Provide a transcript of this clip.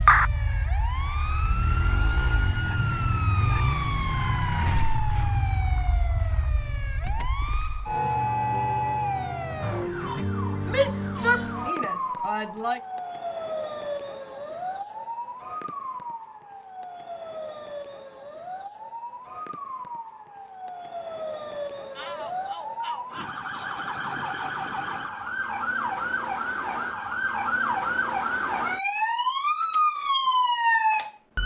Mr. Penis, I'd like...